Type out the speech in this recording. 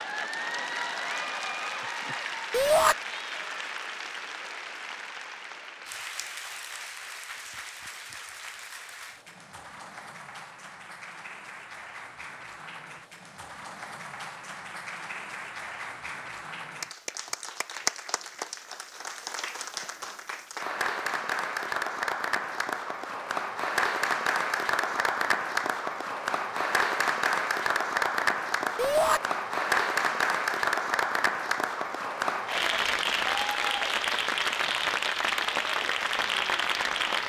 (no speech)